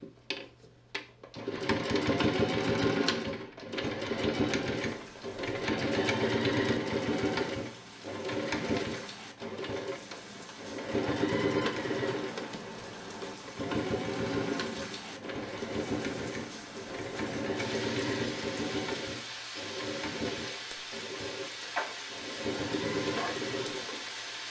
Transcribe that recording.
(no speech)